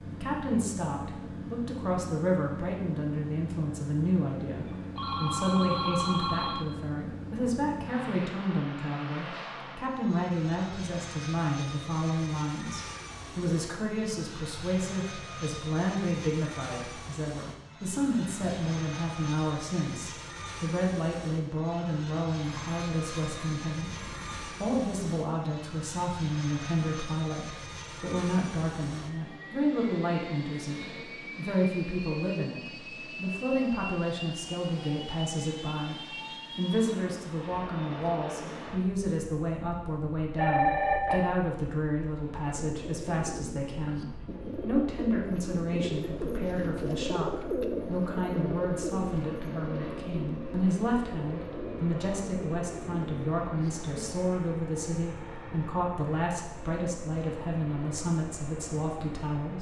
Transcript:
Captain stopped, looked across the river, brightened under the influence of a new idea, and suddenly hastened back to the ferry. With his back carefully turned on the traveler, Captain Wragge now possessed his mind of the following lines. He was as courteous, as persuasive, as blandly dignified as ever. The sun had set more than half an hour since. The red light lay broad and low in the cloudless western heaven. All visible objects were softening in the tender twilight, but were not darkening yet. Very little light enters it. Very few people live in it. The floating population of Skelby Gate passes it by, and visitors to the walk on the walls, who use it as the way up or the way down, get out of the dreary little passage as fast as they can. No tender consideration had prepared her for the shock. No kind word softened it to her when it came. On his left hand, the majestic west front of York Minster soared over the city and caught the last brightest light of heaven on the summits of its lofty towers.